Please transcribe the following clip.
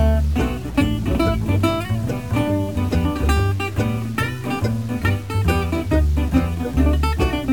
(no speech)